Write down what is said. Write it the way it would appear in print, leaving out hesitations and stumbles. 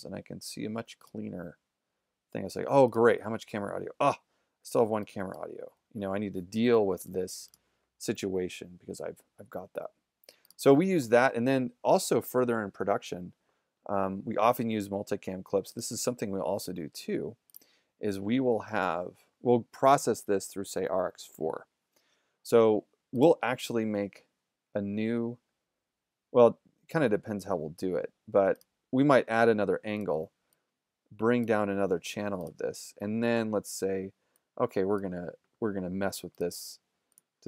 and I can see a much cleaner thing. It's like, oh great, how much camera audio? Oh, I still have one camera audio. You know, I need to deal with this situation because I've got that. So we use that, and then also further in production, we often use multicam clips. This is something we'll also do too, is we'll process this through, say, RX4. So we'll actually make a new, well, it kind of depends how we'll do it, but we might add another angle, bring down another channel of this, and then let's say, okay, we're gonna mess with this